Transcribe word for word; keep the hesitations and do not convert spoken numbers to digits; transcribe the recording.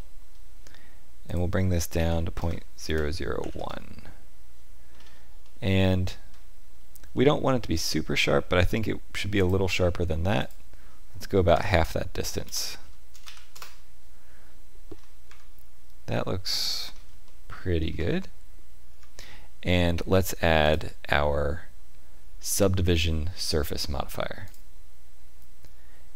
And we'll bring this down to zero point zero zero one. And we don't want it to be super sharp, but I think it should be a little sharper than that. Let's go about half that distance. That looks pretty good. And let's add our subdivision surface modifier.